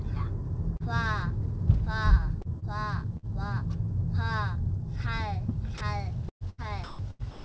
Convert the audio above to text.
(no speech)